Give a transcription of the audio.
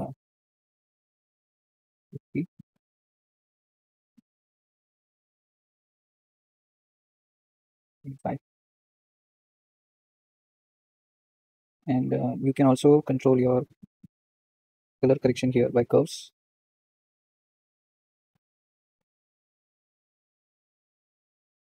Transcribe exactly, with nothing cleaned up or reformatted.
Ji, fine. And uh, you can also control your color correction here by curves.